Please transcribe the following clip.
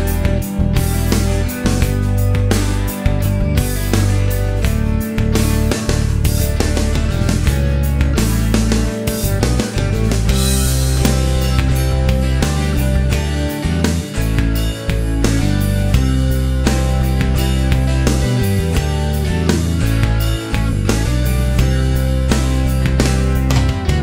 (no speech)